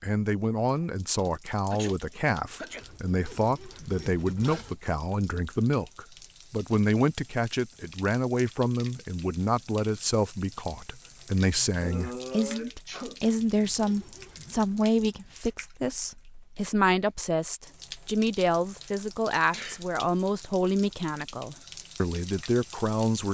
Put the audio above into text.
And they went on and saw a cow with a calf, and they thought that they would milk the cow and drink the milk. But when they went to catch it, it ran away from them and would not let itself be caught. And they sang, Isn't there some way we can fix this? His mind obsessed, Jimmie Dale's physical acts were almost wholly mechanical. That their crowns were